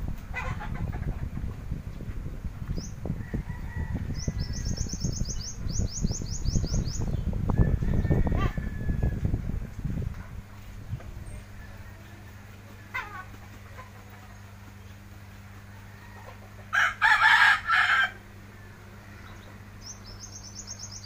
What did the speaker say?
(no speech)